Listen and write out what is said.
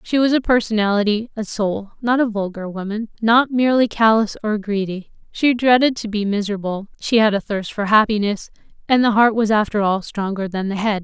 She was a personality, a soul, not a vulgar woman, not merely callous or greedy. She dreaded to be miserable. She had a thirst for happiness, and the heart was after all stronger than the head.